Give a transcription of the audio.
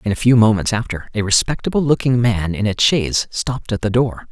and a few moments after, a respectable-looking man in a chaise stopped at the door.